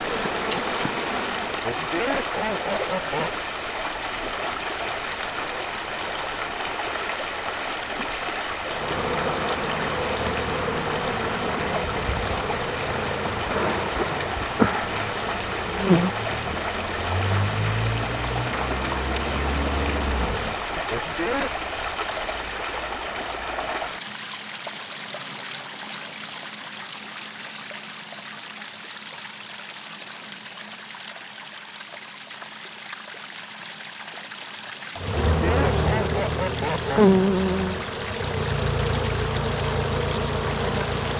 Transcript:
(no speech)